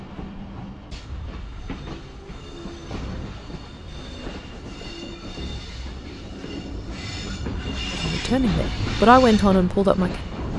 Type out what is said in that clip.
Turning there, but I went on and pulled up my